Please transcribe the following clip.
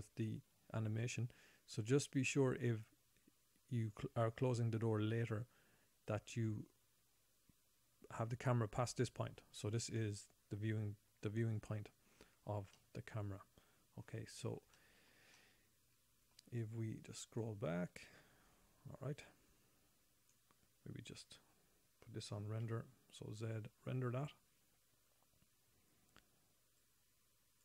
the animation. So just be sure if you are closing the door later that you have the camera past this point. So this is the viewing point of the camera. Okay, so if we just scroll back, all right, maybe just put this on render. So Z, render that.